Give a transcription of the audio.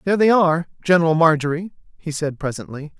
"There they are, General Marjorie," he said presently.